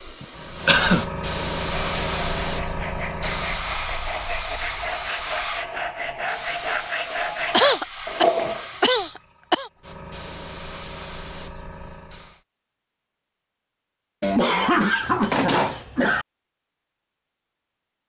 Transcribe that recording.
(no speech)